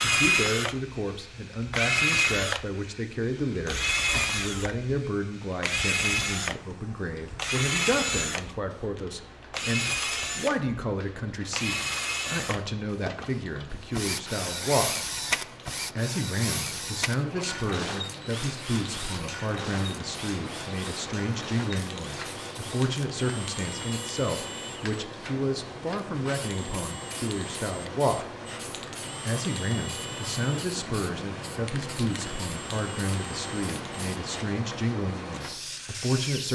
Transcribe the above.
The two bearers of the corpse had unfastened the straps by which they carried the litter, and were letting their burden glide gently into the open grave. "What have you got, then?" inquired Porthos. "And why do you call it a country seat? I ought to know that figure and peculiar style of walk." As he ran, the sound of his spurs and of his boots upon the hard ground of the street made a strange jingling noise, a fortunate circumstance in itself, which he was far from reckoning upon a peculiar style of walk. As he ran, the sound of his spurs and of his boots upon the hard ground of the street made a strange jingling noise, a fortunate